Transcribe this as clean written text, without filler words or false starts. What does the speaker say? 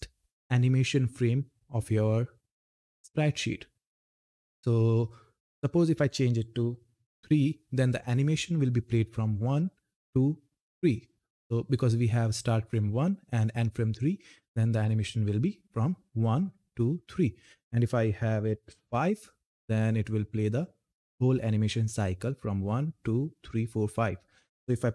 animation frame of your sprite sheet. So suppose if I change it to 3, then the animation will be played from 1 to 3. So because we have start frame 1 and end frame 3, then the animation will be from 1 to 3. And if I have it 5, then it will play the whole animation cycle from 1, 2, 3, 4, 5. So if I